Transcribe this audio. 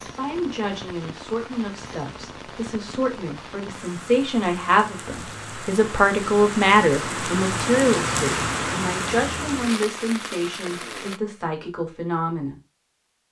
If I am judging an assortment of stuffs, this assortment, or the sensation I have of them, is a particle of matter, a material state, and my judgment on this sensation is the psychical phenomenon.